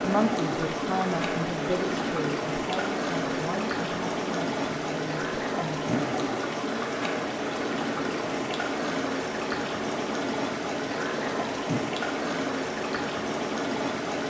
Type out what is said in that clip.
Monkeys would climb up into the biggest tree and always have one unhappy monkey laying on the ground.